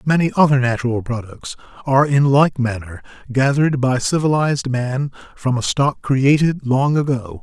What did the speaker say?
Many other natural products are in like manner gathered by civilized man from a stock created long ago.